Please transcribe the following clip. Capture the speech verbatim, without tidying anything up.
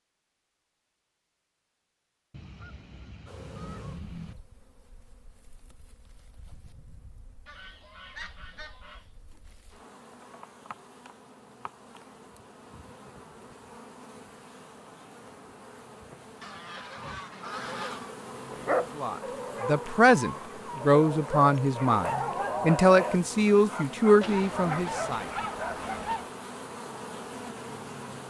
The present grows upon his mind until it conceals futurity from his sight.